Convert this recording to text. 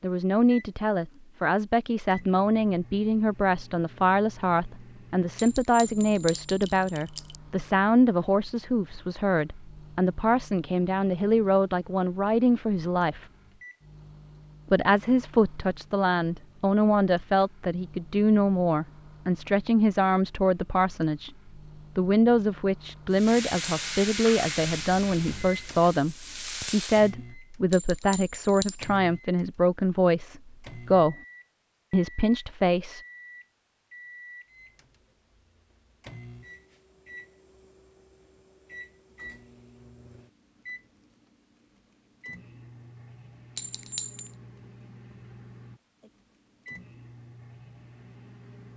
There was no need to tell it, for as Becky sat moaning and beating her breast on the fireless hearth, and the sympathizing neighbours stood about her, the sound of a horse's hoofs was heard, and the parson came down the hilly road like one riding for his life. But as his foot touched the land, Onawandah felt that he could do no more, and stretching his arms toward the parsonage, the windows of which glimmered as hospitably as they had done when he first saw them, he said, with a pathetic sort of triumph in his broken voice, "Go." His pinched face